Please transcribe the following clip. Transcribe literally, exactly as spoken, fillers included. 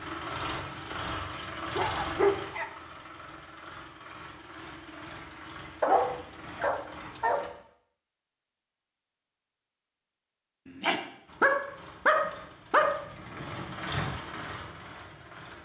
(no speech)